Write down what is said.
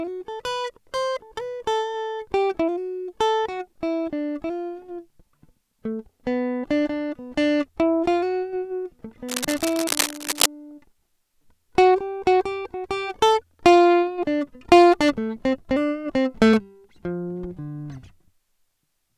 (no speech)